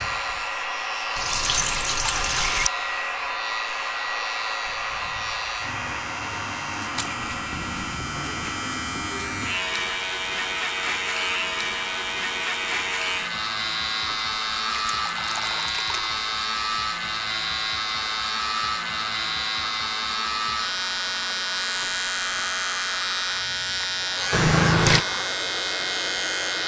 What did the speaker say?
(no speech)